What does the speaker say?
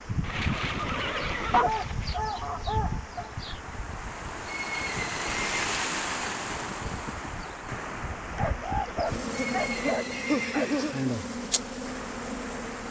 (no speech)